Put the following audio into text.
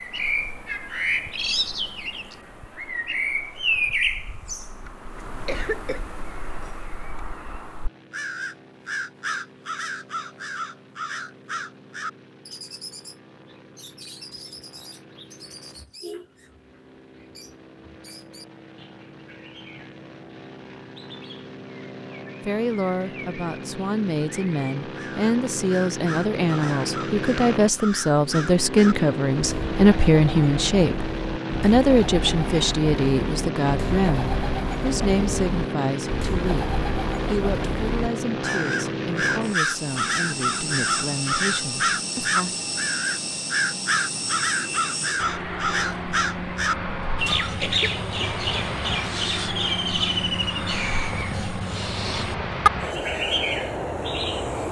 Fairy lore about swan maids and men, and the seals and other animals who could divest themselves of their skin coverings and appear in human shape. Another Egyptian fish deity was the god Rem, whose name signifies to weep. He wept fertilizing tears, and corn was sown and reaped amidst lamentation.